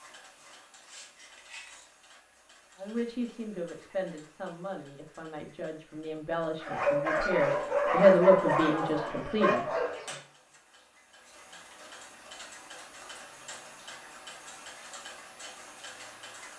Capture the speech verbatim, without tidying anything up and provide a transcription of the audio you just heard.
On which he seemed to have expended some money, if one might judge from the embellishments and repairs. It had the look of being just completed.